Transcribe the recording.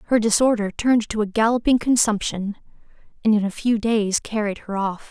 her disorder turned to a galloping consumption, and in a few days carried her off.